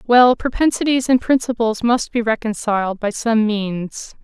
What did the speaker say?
Well, propensities and principles must be reconciled by some means.